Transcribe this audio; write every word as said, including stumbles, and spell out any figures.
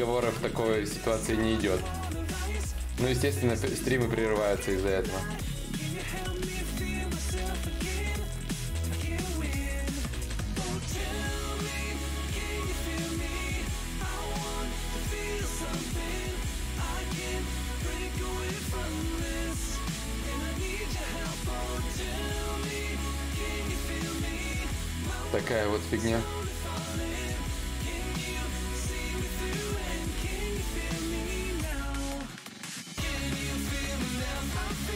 Разговоры в такой ситуации не идет. Ну, естественно, стримы прерываются из-за этого. Такая вот фигня.